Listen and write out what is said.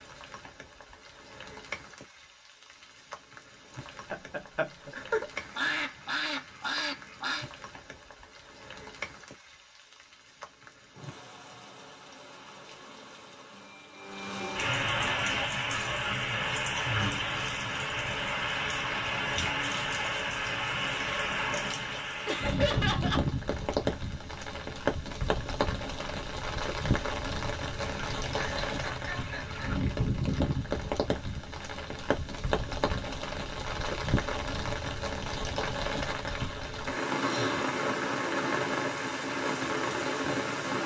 (no speech)